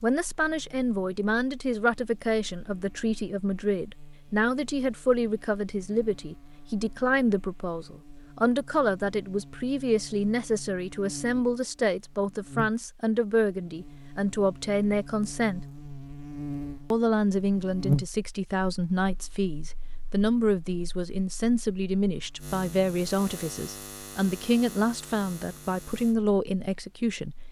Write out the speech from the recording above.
When the Spanish envoy demanded his ratification of the Treaty of Madrid, now that he had fully recovered his liberty, he declined the proposal, under colour that it was previously necessary to assemble the states both of France and of Burgundy, and to obtain their consent. All the lands of England into 60,000 knights' fees, the number of these was insensibly diminished by various artifices, and the king at last found that by putting the law in execution